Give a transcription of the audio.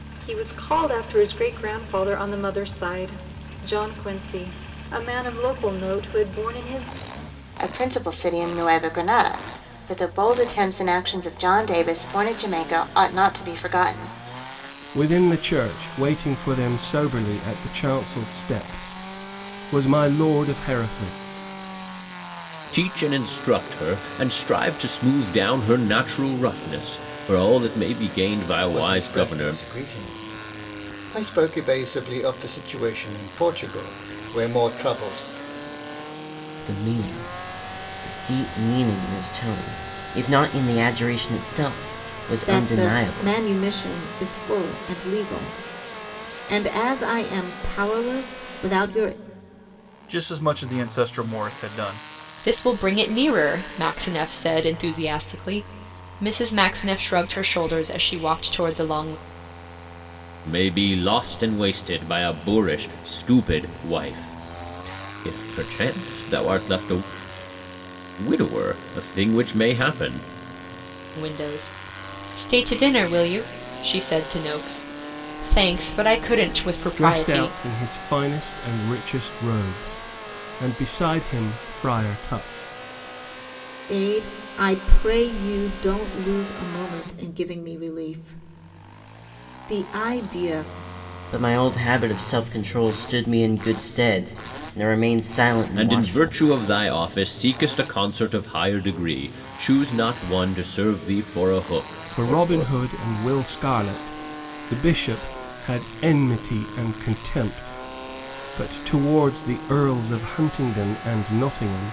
He was called after his great-grandfather on the mother's side, John Quincy, a man of local note who had born in a principal city in Nueva Granada. But the bold attempts and actions of John Davis, born in Jamaica, ought not to be forgotten. Within the church, waiting for them soberly at the chancel steps, was my Lord of Hereford. Teach and instruct her, and strive to smooth down her natural roughness, for all that may be gained by a wise governor. I spoke evasively of the situation in Portugal, where more troubles. The deep meaning in his tone, if not in the adjuration itself, was undeniable. The manumission is full and legal, and as I am powerless without your... Just as much as the ancestral Morris had done. This will bring it nearer, Maxineff said enthusiastically. Mrs. Maxineff shrugged her shoulders as she walked toward the long... may be lost and wasted by a boorish, stupid wife. If perchance thou art left a widower, a thing which may happen. Windows. Stay to dinner, will you? She said to Noakes. Thanks, but I couldn't with propriety. Dressed out in his finest and richest robes, and beside him Friar Tuck. Aid, I pray you don't lose a moment in giving me relief. The idea... But my old habit of self-control stood me in good stead, and I remained silent and watchful. In virtue of thy office seekest a consort of higher degree, choose not one to serve thee for a hook. For Robin Hood and Will Scarlet, the bishop had enmity and contempt, but towards the Earls of Huntingdon and Nottingham